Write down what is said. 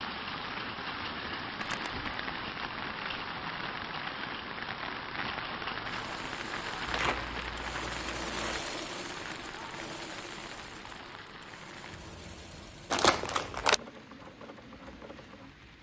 (no speech)